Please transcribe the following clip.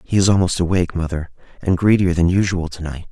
He is almost awake, Mother, and greedier than usual tonight.